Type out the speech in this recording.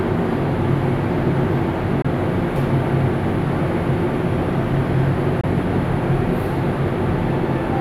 (no speech)